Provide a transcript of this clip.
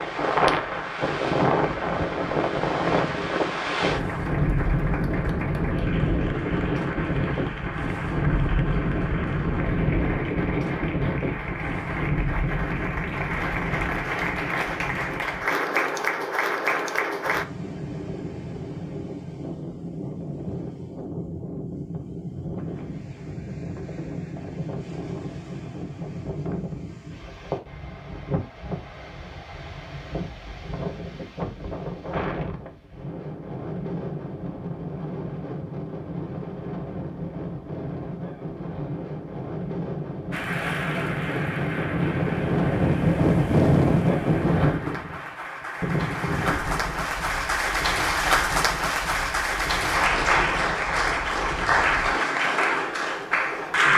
(no speech)